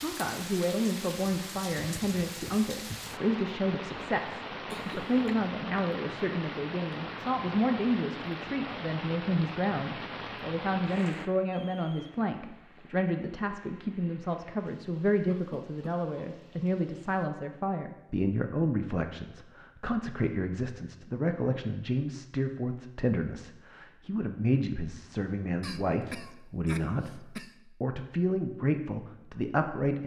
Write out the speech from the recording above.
Hawkeye, who had only for born fire and tenderness to Uncle, raised a shout of success. He proclaimed aloud that now that it was certain of their gain, he saw it was more dangerous to retreat than to maintain his ground, while they found his enemy throwing out men on his flank, which rendered the task of keeping themselves covered so very difficult to the Delawares, as nearly to silence their fire. Be in your own reflections. Consecrate your existence to the recollection of James Steerforth's tenderness. He would have made you his serving man's wife, would he not? Or to feeling grateful to the upright